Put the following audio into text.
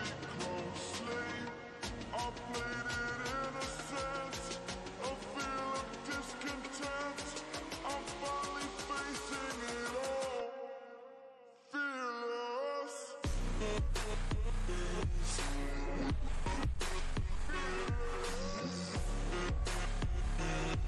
closely. I played it innocent, a feel of discontent. I'm finally facing it all, fearless.